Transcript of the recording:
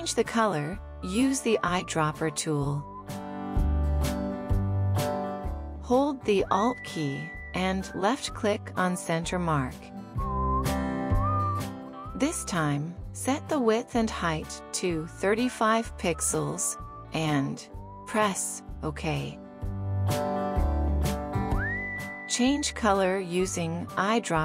change the color, use the eyedropper tool. Hold the Alt key and left-click on center mark. This time, set the width and height to 35 pixels and press OK. Change color using eyedropper.